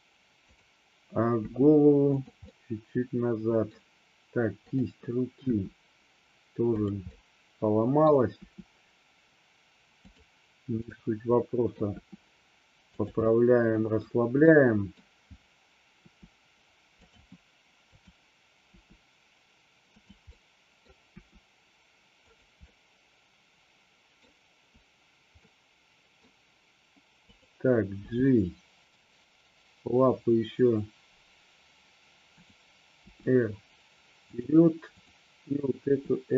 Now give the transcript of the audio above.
А голову чуть-чуть назад. Так, кисть руки тоже поломалась. Не суть вопроса. Поправляем, расслабляем. Так, G. Лапы еще. R. Вперед. И вот эту